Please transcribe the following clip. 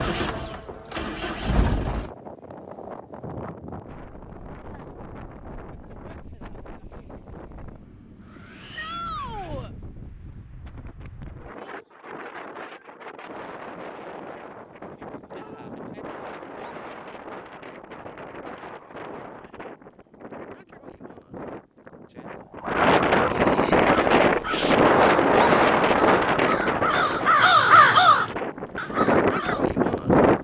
(no speech)